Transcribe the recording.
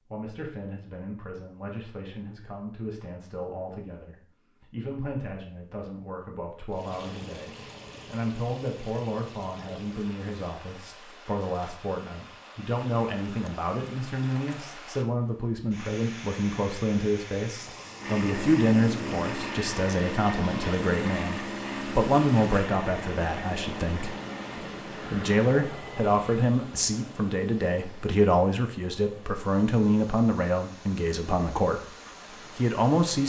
While Mr. Finn has been in prison, legislation has come to a standstill altogether. Even Plantagenet doesn't work above 12 hours a day, and I'm told that poor Lord Fawn hasn't been near his office for the last fortnight. "You don't know anything about it, Mr. Mealyus?" said one of the policemen present, looking closely into his face. "There'll be a few dinners, of course, just as a compliment to the great man. But London will break up after that, I should think." The jailer had offered him a seat from day to day, but he had always refused it, preferring to lean upon the rail and gaze upon the court. He had almost ceased